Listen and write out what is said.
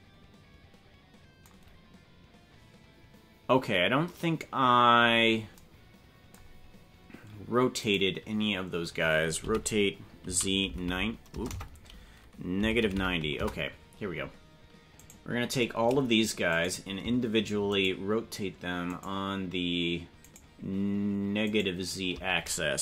Okay, I don't think I rotated any of those guys. Rotate Z9. Oop. Negative 90. Okay, here we go. We're going to take all of these guys and individually rotate them on the negative Z axis.